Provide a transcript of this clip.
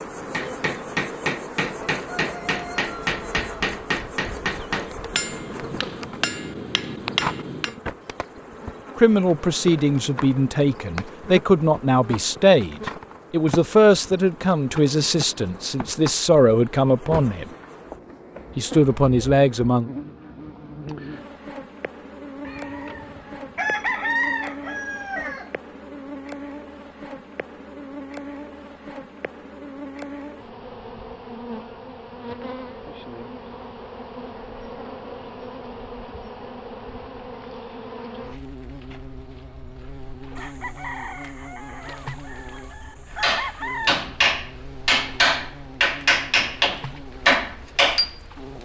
Criminal proceedings had been taken. They could not now be stayed. It was the first that had come to his assistance since this sorrow had come upon him. He stood upon his legs among...